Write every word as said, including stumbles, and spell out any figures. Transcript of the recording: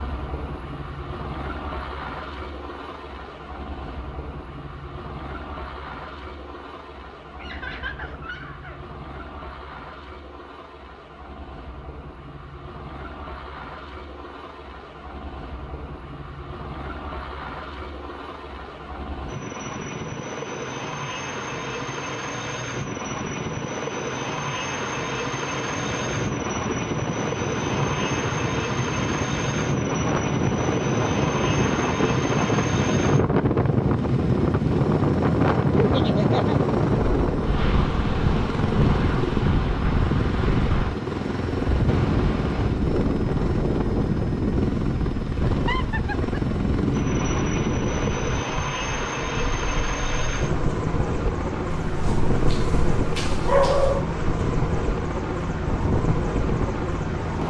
(no speech)